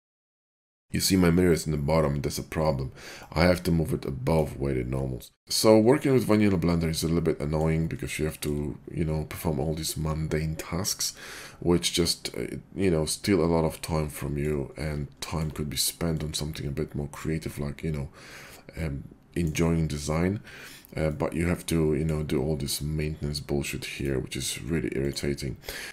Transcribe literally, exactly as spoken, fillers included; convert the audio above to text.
You see my mirror is in the bottom, and that's a problem. I have to move it above weighted normals. So working with Vanilla Blender is a little bit annoying because you have to, you know, perform all these mundane tasks, which just, you know, steal a lot of time from you, and time could be spent on something a bit more creative, like, you know, um, enjoying design. Uh, but you have to, you know, do all this maintenance bullshit here, which is really irritating.